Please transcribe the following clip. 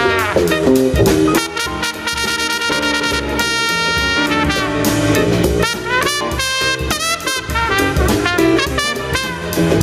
(no speech)